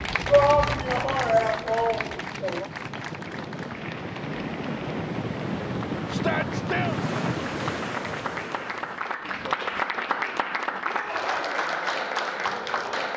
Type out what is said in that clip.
Stand still!